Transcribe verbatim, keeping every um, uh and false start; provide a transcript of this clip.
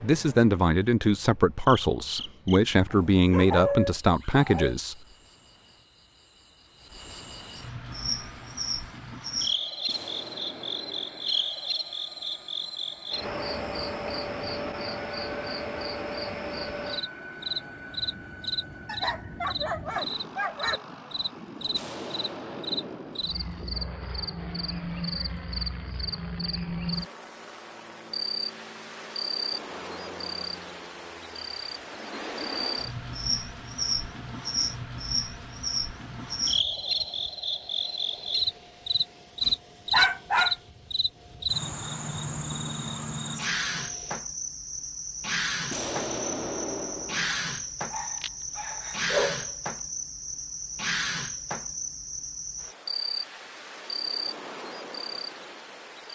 This is then divided into separate parcels, which, after being made up into stout packages,